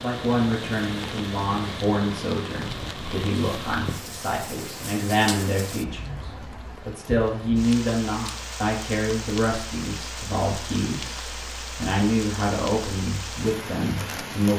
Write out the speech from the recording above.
Like one returning from long foreign sojourn, did he look on his disciples and examine their features. But still he knew them not. I carried the rustiest of all keys, and I knew how to open with them the most